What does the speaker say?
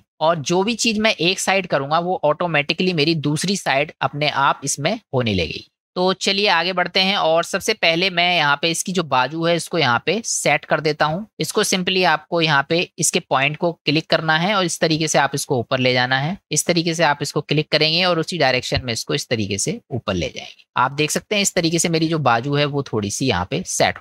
और जो भी चीज़ मैं एक साइड करूँगा वो ऑटोमेटिकली मेरी दूसरी साइड अपने आप इसमें होने लगेगी। तो चलिए आगे बढ़ते हैं और सबसे पहले मैं यहाँ पे इसकी जो बाजू है इसको यहाँ पे सेट कर देता हूँ। इसको सिंपली आपको यहाँ पे इसके पॉइंट को क्लिक करना है और इस तरीके से आप इसको ऊपर ले जाना है। इस तरीके से आप इसको क्लिक करेंगे और उसी डायरेक्शन में इसको इस तरीके से ऊपर ले जाएंगे। आप देख सकते हैं इस तरीके से मेरी जो बाजू है वो थोड़ी सी यहाँ पे सेट।